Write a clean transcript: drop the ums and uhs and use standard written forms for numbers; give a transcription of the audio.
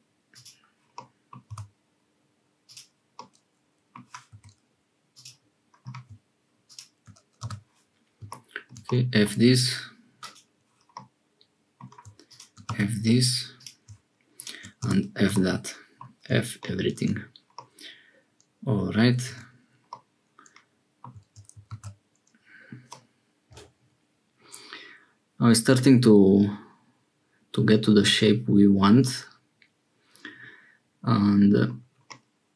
Okay, if this and if that, if everything. All right. Now it's starting to get to the shape we want, and